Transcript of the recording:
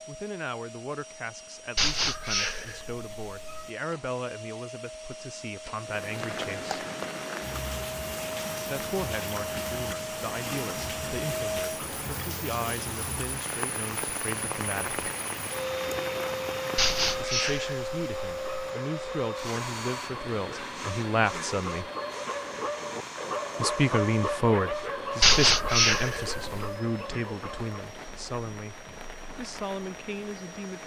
Within an hour, the water casks at least replenished and stowed aboard, the Arabella and the Elizabeth put to sea upon that angry chase. That forehead marked the dreamer, the idealist, the inthinker, just as the eyes and the thin, straight nose betrayed the fanatic. The sensation was new to him, a new thrill to one who lived for thrills, and he laughed suddenly. The speaker leaned forward, his fist pounding emphasis on the rude table between them, sullenly. "This Solomon Kane is a demon